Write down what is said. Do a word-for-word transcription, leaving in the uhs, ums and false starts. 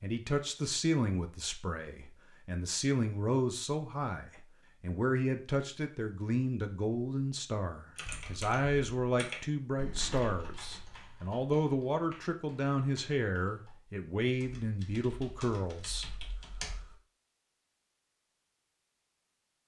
And he touched the ceiling with the spray, and the ceiling rose so high, and where he had touched it there gleamed a golden star. His eyes were like two bright stars, and although the water trickled down his hair, it waved in beautiful curls.